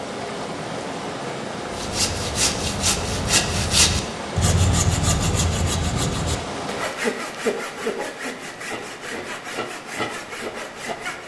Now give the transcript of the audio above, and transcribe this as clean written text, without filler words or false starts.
(no speech)